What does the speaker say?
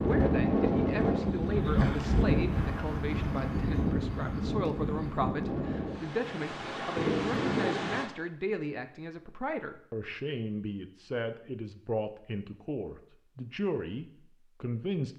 Where then did he ever see the labor of the slave and the cultivation by the tenant prescribed the soil for their own profit, the detriment of a recognized master daily acting as a proprietor? For shame be it said, it is brought into court. The jury, convinced